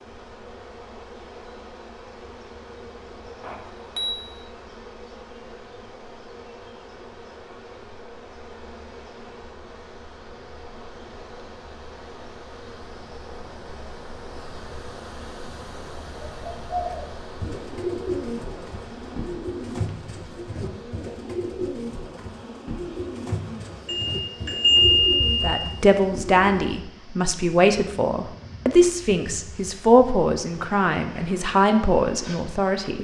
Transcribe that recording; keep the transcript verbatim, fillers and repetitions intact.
Devil's dandy must be waited for. This Sphinx, his forepaws in crime and his hindpaws in authority.